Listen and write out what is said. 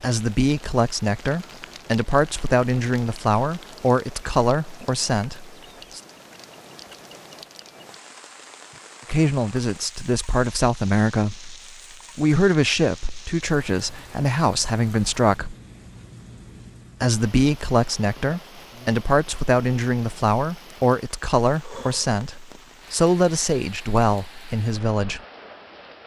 As the bee collects nectar and departs without injuring the flower or its color or scent, occasional visits to this part of South America. We heard of a ship, 2 churches, and a house having been struck. As the bee collects nectar and departs without injuring the flower or its color or scent, so let a sage dwell in his village.